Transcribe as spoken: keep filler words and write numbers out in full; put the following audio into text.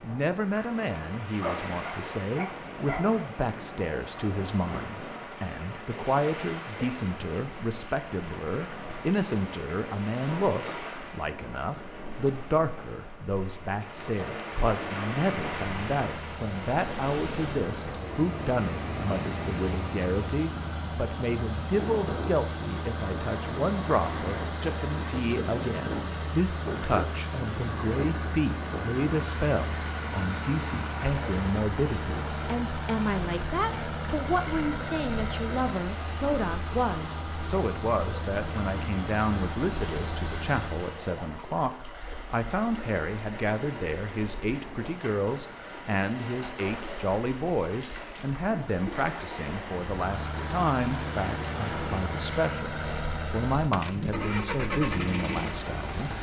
Never met a man, he was wont to say, with no backstairs to his mind, and the quieter, decenter, respectabler, innocenter a man looked, like enough, the darker those backstairs. 'Twas never found out, from that hour to this, who done it, muttered the widow Garrity, but made a divil skelp me if I touch one drop of tuppence again. This touch of the grey feet laid a spell on Decen's hankering morbidity. And am I like that? But what were you saying that your lover, Clodagh, was? So it was that when I came down with Lycidas to the chapel at seven o'clock, I found Harry had gathered there his eight pretty girls and his eight jolly boys, and had them practicing for the last time backs up by the special, for my mind had been so busy in the last hour